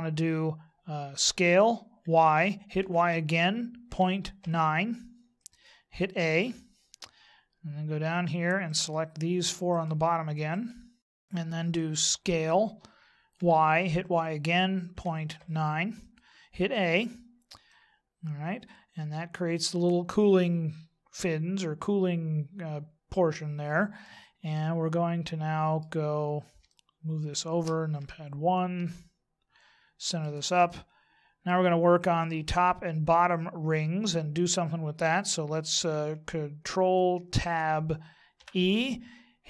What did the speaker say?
want to do scale Y, hit Y again, 0.9, hit A, and then go down here and select these 4 on the bottom again, and then do scale Y, hit Y again, 0.9, hit A, all right, and that creates the little cooling fins or cooling portion there, and we're going to now go move this over, numpad 1, center this up. Now we're going to work on the top and bottom rings and do something with that. So let's Control-Tab-E,